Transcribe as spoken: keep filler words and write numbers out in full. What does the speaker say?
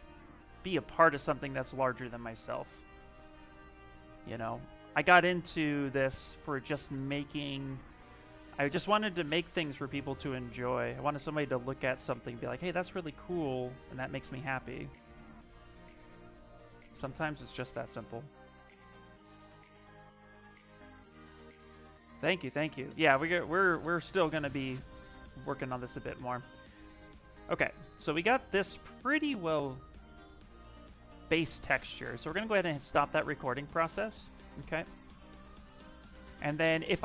be a part of something that's larger than myself. You know, I got into this for just making, I just wanted to make things for people to enjoy. I wanted somebody to look at something and be like, hey, that's really cool, and that makes me happy. Sometimes it's just that simple. Thank you, thank you. Yeah, we're we're we're still gonna be working on this a bit more. Okay, so we got this pretty well base texture. So we're gonna go ahead and stop that recording process. Okay. And then if